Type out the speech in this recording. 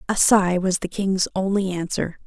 A sigh was the king's only answer.